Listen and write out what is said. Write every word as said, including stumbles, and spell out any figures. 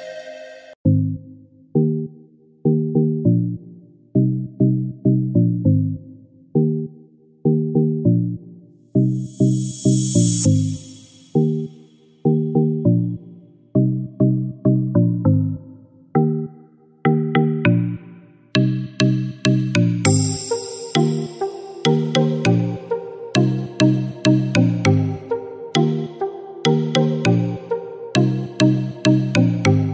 (no speech)